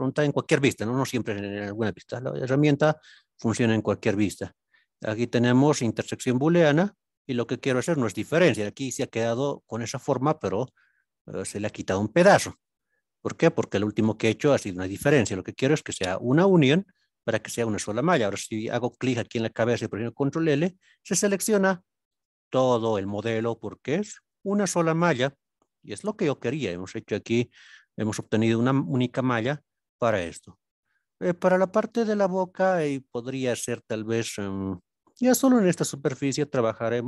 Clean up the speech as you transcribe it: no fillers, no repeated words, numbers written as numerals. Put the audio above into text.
Está en cualquier vista, no siempre en alguna vista. La herramienta funciona en cualquier vista. Aquí tenemos intersección booleana y lo que quiero hacer no es diferencia. Aquí se ha quedado con esa forma, pero se le ha quitado un pedazo. ¿Por qué? Porque lo último que he hecho ha sido una diferencia. Lo que quiero es que sea una unión para que sea una sola malla. Ahora, si hago clic aquí en la cabeza y presiono Control L, se selecciona todo el modelo porque es una sola malla. Y es lo que yo quería. Hemos hecho aquí, hemos obtenido una única malla para esto. Para la parte de la boca, podría ser tal vez, ya solo en esta superficie trabajaremos.